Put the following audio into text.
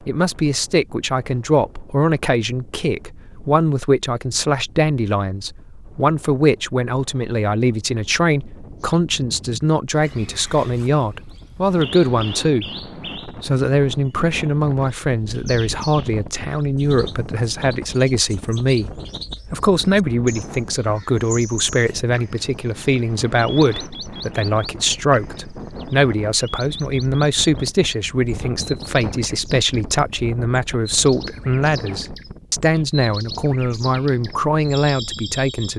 It must be a stick which I can drop, or on occasion kick, one with which I can slash dandelions, one for which, when ultimately I leave it in a train, conscience does not drag me to Scotland Yard. Rather a good one too, so that there is an impression among my friends that there is hardly a town in Europe that has had its legacy from me. Of course, nobody really thinks that our good or evil spirits have any particular feelings about wood, that they like it stroked. Nobody, I suppose, not even the most superstitious, really thinks that fate is especially touchy in the matter of salt and ladders. It stands now in a corner of my room crying aloud to be taken to